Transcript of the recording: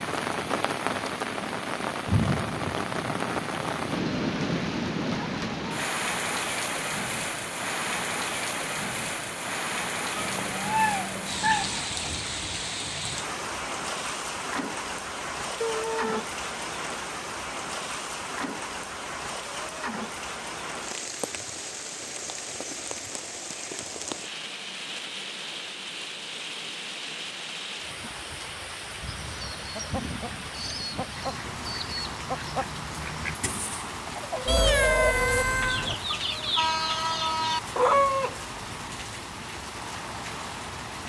(no speech)